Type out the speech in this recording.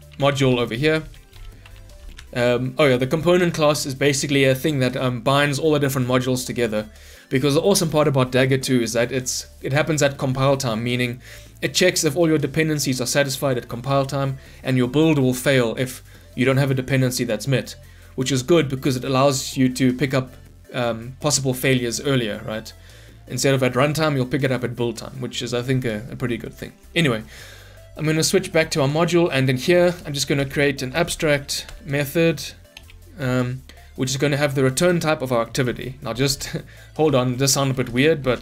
module over here. Oh yeah, the component class is basically a thing that binds all the different modules together. Because the awesome part about Dagger 2 is that it happens at compile time, meaning it checks if all your dependencies are satisfied at compile time, and your build will fail if you don't have a dependency that's met, which is good because it allows you to pick up possible failures earlier, right? Instead of at runtime, you'll pick it up at build time, which is, I think, a pretty good thing. Anyway, I'm going to switch back to our module, and in here, I'm just going to create an abstract method, which is going to have the return type of our activity. Now just hold on, this sounds a bit weird, but